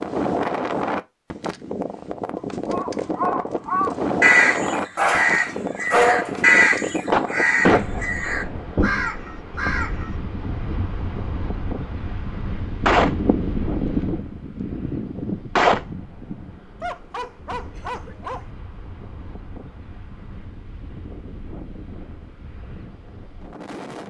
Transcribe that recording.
(no speech)